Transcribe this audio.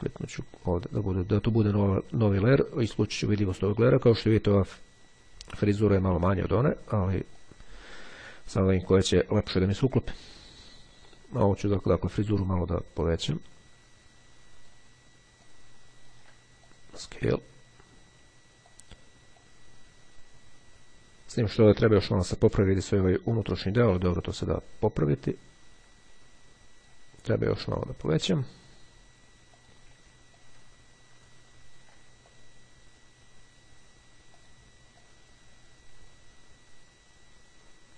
Kliknut ću ovdje da to bude novi ler, isključit ću vidljivost ovog lera. Kao što vidite, ova frizura je malo manja od one, ali samo vidim koje će lepše da mi se uklope. Ovo ću dakle frizuru malo da povećam. Scale. S tim što treba još malo se popraviti sve ovaj unutrašnji deo, ali dobro, to se da popraviti. Treba još malo da povećam.